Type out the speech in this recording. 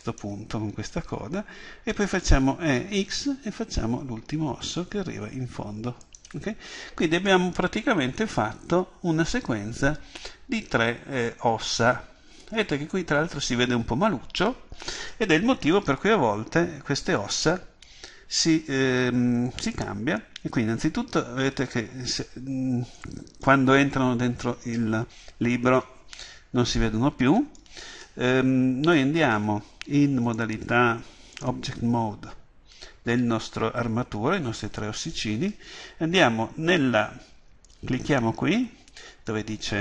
punto con questa coda, e poi facciamo X e facciamo l'ultimo osso che arriva in fondo. Okay? Quindi abbiamo praticamente fatto una sequenza di 3 ossa. Vedete che qui tra l'altro si vede un po' maluccio, ed è il motivo per cui a volte queste ossa si cambia. E quindi innanzitutto vedete che quando entrano dentro il libro non si vedono più. Noi andiamo in modalità Object Mode del nostro armatura, i nostri 3 ossicini, clicchiamo qui dove dice